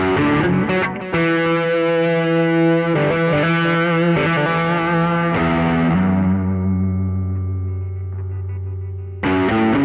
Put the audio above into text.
(no speech)